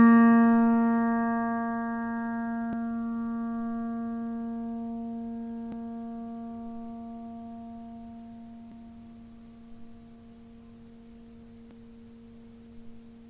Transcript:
(no speech)